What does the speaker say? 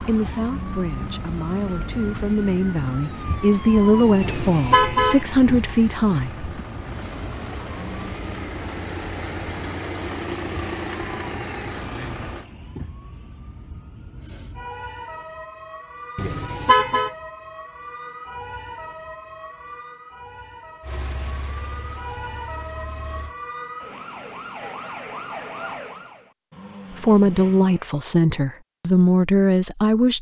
In the South Branch, a mile or two from the main valley, is the Illilouette Fall, 600 feet high. Form a delightful center. The mortar, as I wish